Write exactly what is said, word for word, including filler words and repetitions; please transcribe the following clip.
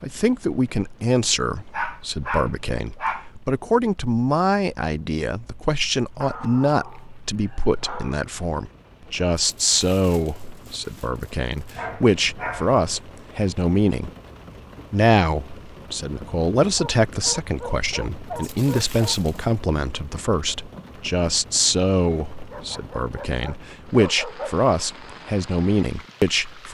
"I think that we can answer," said Barbicane. "But according to my idea, the question ought not to be put in that form." "Just so," said Barbicane, "which, for us, has no meaning." "Now," said Nicholl, "let us attack the second question, an indispensable complement of the first." "Just so," said Barbicane, "which, for us, has no meaning." Which,